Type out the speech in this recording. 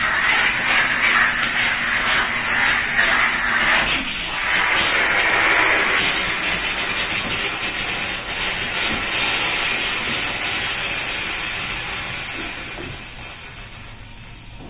(no speech)